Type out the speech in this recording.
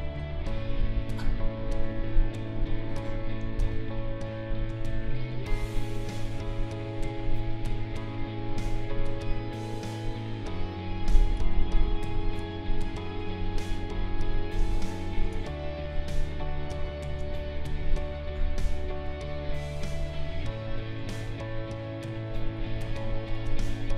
(no speech)